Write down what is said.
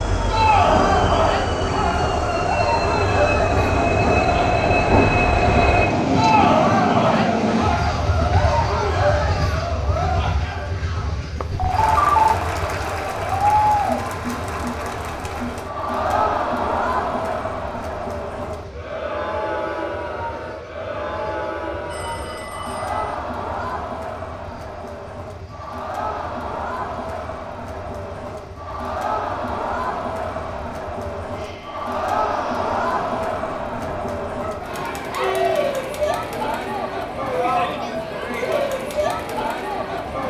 (no speech)